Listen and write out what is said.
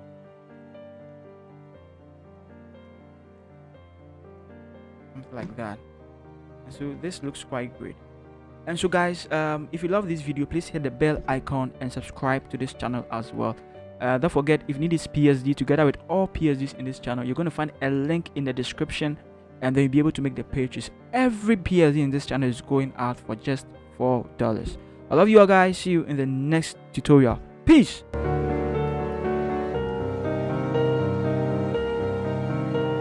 Something like that. And so this looks quite great. And so guys, if you love this video, please hit the bell icon and subscribe to this channel as well. Don't forget, if you need this PSD together with all PSDs in this channel, you're going to find a link in the description, and then you'll be able to make the purchase. Every PSD in this channel is going out for just $4. I love you all guys. See you in the next tutorial. Peace.